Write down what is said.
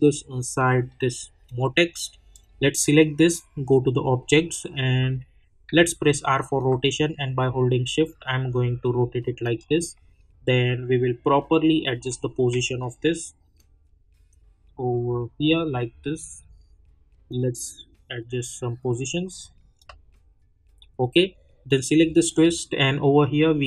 this inside this more text. Let's select this, go to the objects, and let's press R for rotation, and by holding shift I'm going to rotate it like this. Then we will properly adjust the position of this over here like this. Let's adjust some positions. Okay, then select this twist, and over here we